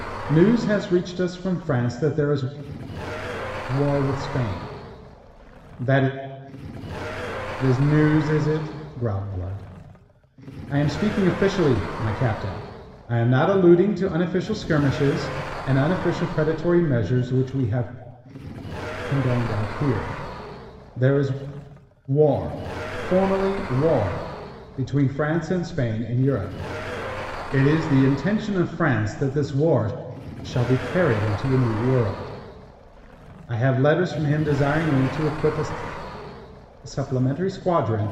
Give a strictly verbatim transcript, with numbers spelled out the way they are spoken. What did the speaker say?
News has reached us from France that there is war with Spain. That it is news, is it? Growled Blood. I am speaking officially, my captain. I am not alluding to unofficial skirmishes and unofficial predatory measures which we have condoned out here. There is war, formally war, between France and Spain in Europe. It is the intention of France that this war shall be carried into the New World. I have letters from him desiring me to equip a supplementary squadron